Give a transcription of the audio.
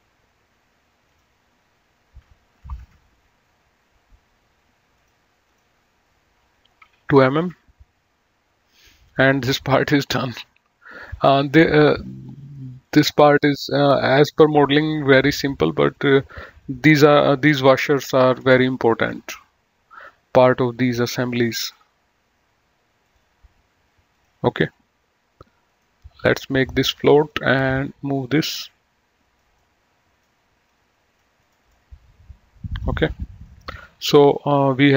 mm, and this part is done. This part is as per modeling very simple, but these washers are very important part of these assemblies. Okay, let's make this float and move this. Okay, so we